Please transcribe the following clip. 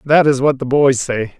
That is what the boys say.